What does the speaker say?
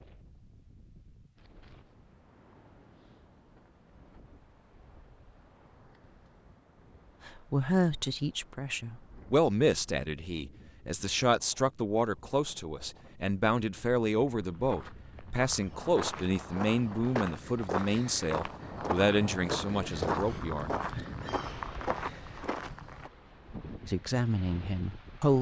were hurt at each pressure. "Well missed," added he, as the shot struck the water close to us, and bounded fairly over the boat, passing close beneath the main boom and the foot of the mainsail, without injuring so much as a rope yarn. Examining him,